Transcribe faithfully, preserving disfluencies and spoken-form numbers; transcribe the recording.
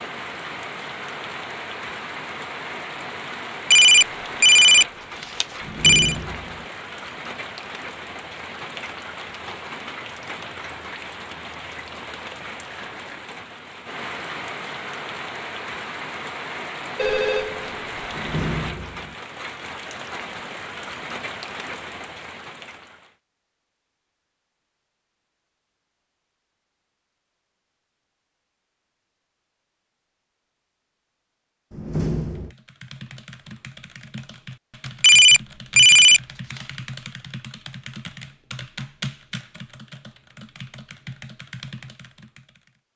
(no speech)